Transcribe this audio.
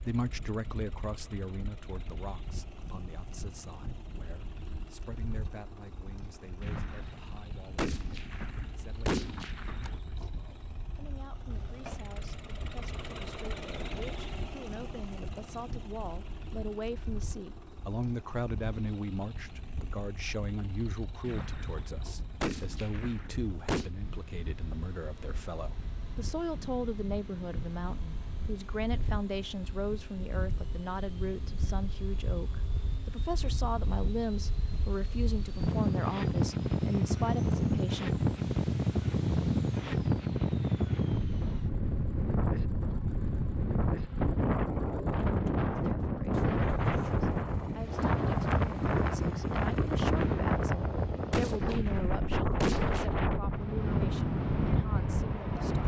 They marched directly across the arena toward the rocks upon the opposite side, where, spreading their bat-like wings, they raised above the high wall of smoke, settling down on the waters below. Coming out from the priest's house, the professor took a straight road, which, through an opening in the basaltic wall, led away from the sea. Along the crowded avenue we marched, the guards showing unusual cruelty towards us, as though we, too, had been implicated in the murder of their fellow. The soil told of the neighborhood of the mountain, whose granite foundations rose from the earth like the knotted roots of some huge oak. The professor saw that my limbs were refusing to perform their office, and in spite of his impatience, I have stopped external appliances, and I can assure you, Axel, that there will be no eruption, except for proper remuneration, and Hans signaled to stop.